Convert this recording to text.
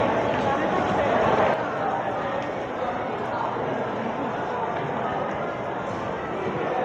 (no speech)